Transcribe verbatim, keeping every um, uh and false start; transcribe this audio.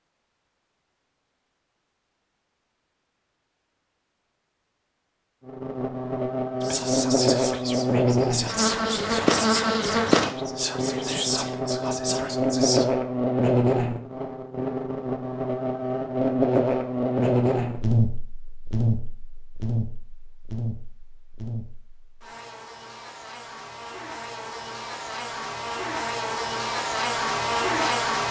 (no speech)